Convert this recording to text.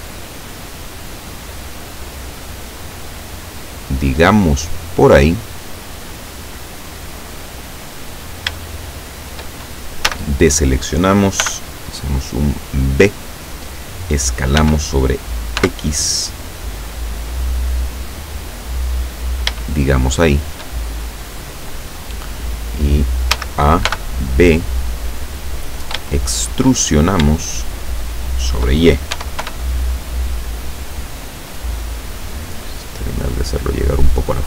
digamos por ahí, deseleccionamos, hacemos un B, escalamos sobre X, digamos ahí, y A, B, extrusionamos sobre Y. Terminar de hacerlo llegar un poco a la